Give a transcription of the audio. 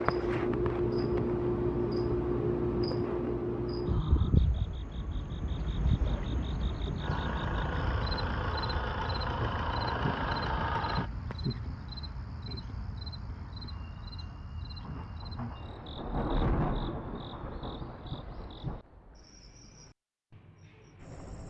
(no speech)